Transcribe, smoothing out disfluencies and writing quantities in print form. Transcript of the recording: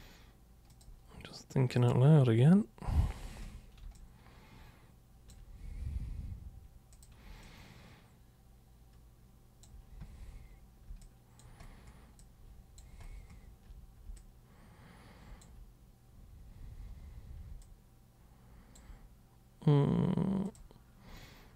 Just thinking out loud again.